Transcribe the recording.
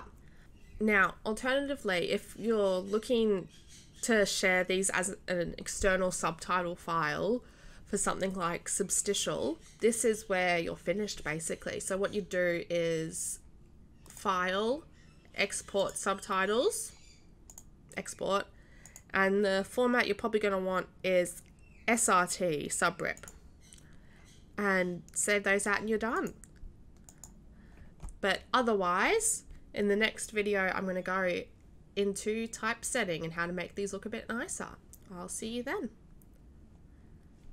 Now, alternatively, if you're looking to share these as an external subtitle file for something like Substitial, this is where you're finished basically. So what you do is File, Export Subtitles, Export, and the format you're probably going to want is SRT, subrip, and save those out and you're done. But otherwise, in the next video, I'm going to go into typesetting and how to make these look a bit nicer. I'll see you then.